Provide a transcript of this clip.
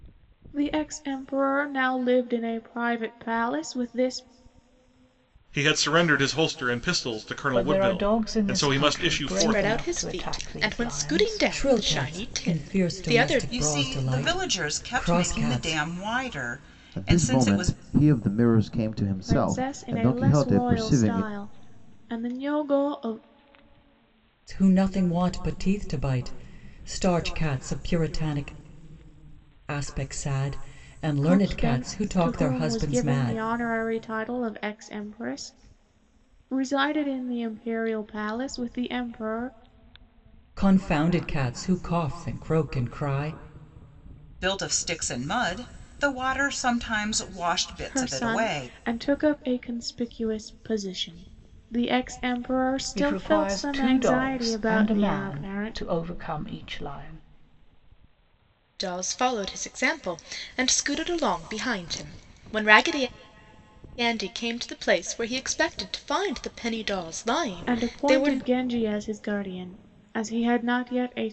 The ex-emperor now lived in a private palace with this... He had surrendered his holster and pistols to Colonel Woodville, and so he must issue forth. Spread out his feet, and went scooting down the shiny tin. The other... You see, the villagers kept making the dam wider, and since it was... he of the mirrors came to himself, and Don Quixote, perceiving it... And the Ñogo of... who nothing want but teeth to bite, starch cats of puritanic aspect sad, and learned cats who talk their husbands mad. The honorary title of ex-empress, resided in the imperial palace with the emperor. Confounded cats who cough and croak and cry. Built of sticks and mud, the water sometimes washed bits of it away. And took up a conspicuous position. The ex-emperor still felt some anxiety about the heir apparent to overcome each lion. Dawes followed his example, and scooted along behind him. When Raggedy Andy came to the place where he expected to find the penny dolls lying, and appointed Genji as his guardian, as he had not yet a